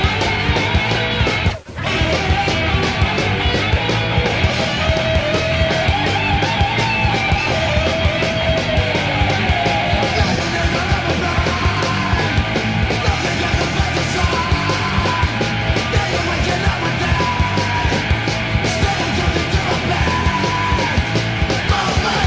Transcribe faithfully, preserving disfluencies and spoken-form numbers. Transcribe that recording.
(no speech)